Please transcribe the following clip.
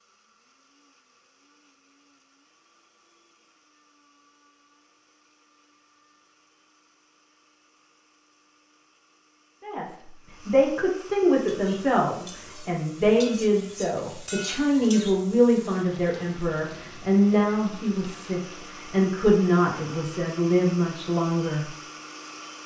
Best. They could sing with it themselves, and they did so. The Chinese were really fond of their emperor, and now he was sick and could not, it was said, live much longer.